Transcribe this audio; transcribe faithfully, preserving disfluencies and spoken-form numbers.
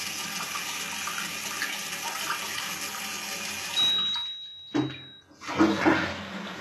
(no speech)